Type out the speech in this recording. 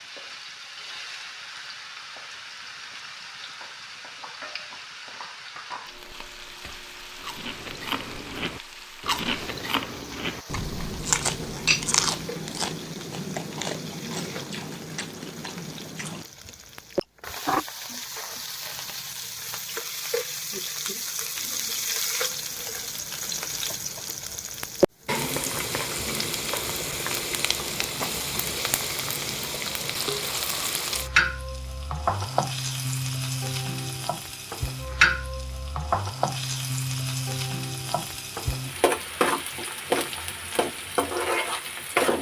(no speech)